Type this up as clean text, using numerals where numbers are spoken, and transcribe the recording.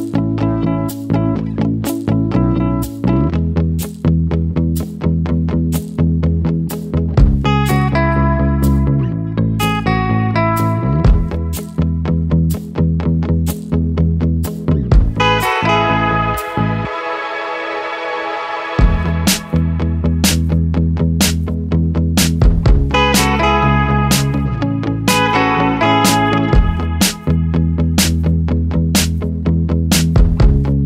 (no speech)